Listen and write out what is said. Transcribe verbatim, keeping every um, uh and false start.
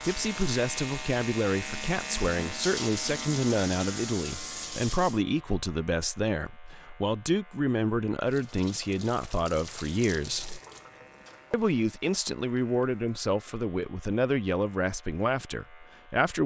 Pipsy possessed a vocabulary for cat swearing certainly second to none out of Italy, and probably equal to the best there, while Duke remembered and uttered things he had not thought of for years. The able youth instantly rewarded himself for the wit with another yell of rasping laughter, after